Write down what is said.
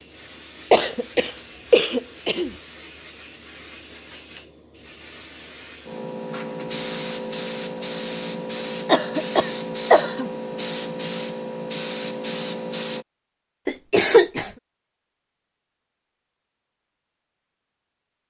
(no speech)